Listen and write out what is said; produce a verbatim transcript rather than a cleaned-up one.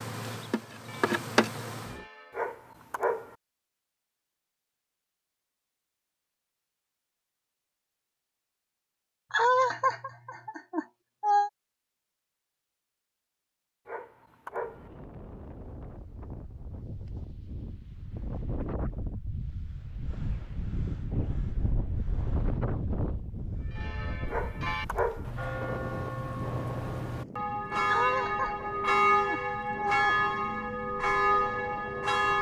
(no speech)